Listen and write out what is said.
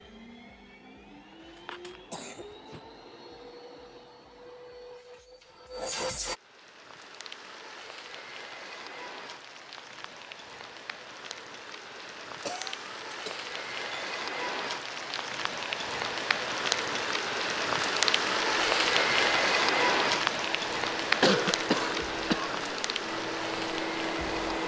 (no speech)